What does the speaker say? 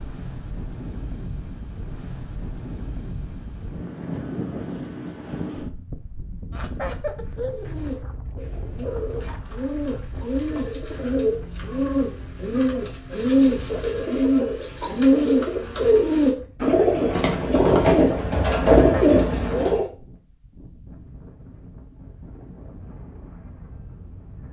(no speech)